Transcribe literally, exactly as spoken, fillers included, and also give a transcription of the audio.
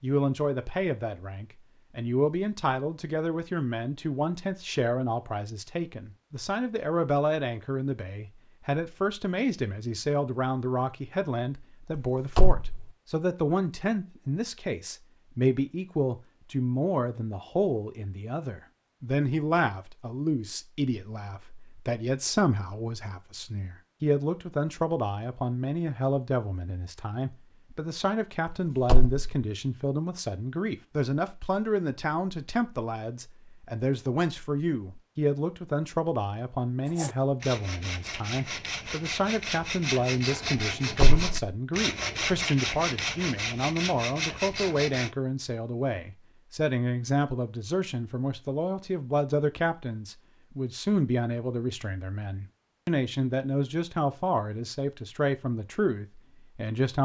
You will enjoy the pay of that rank, and you will be entitled, together with your men, to one-tenth share in all prizes taken. The sight of the Arabella at anchor in the bay had at first amazed him as he sailed round the rocky headland that bore the fort, so that the one-tenth in this case may be equal to more than the whole in the other. Then he laughed, a loose, idiot laugh, that yet somehow was half a sneer. He had looked with untroubled eye upon many a hell of devilment in his time, but the sight of Captain Blood in this condition filled him with sudden grief. "There's enough plunder in the town to tempt the lads, and there's the wench for you." He had looked with untroubled eye upon many a hell of devilment in his time, but the sight of Captain Blood in this condition filled him with sudden grief. Christian departed fuming, and on the morrow the corporal weighed anchor and sailed away, setting an example of desertion from which the loyalty of Blood's other captains would soon be unable to restrain their men. A nation that knows just how far it is safe to stray from the truth, and just how